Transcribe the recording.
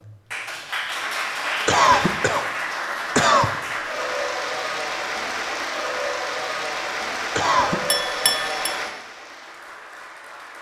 (no speech)